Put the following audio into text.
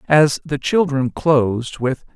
As the children closed with